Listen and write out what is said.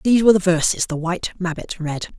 These were the verses the white rabbit read.